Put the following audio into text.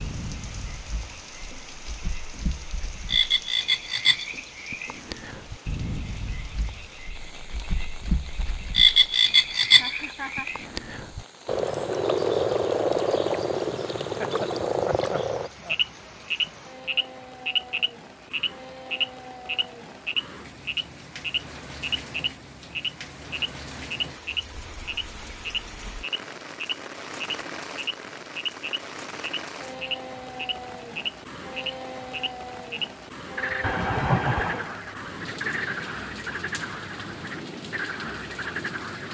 (no speech)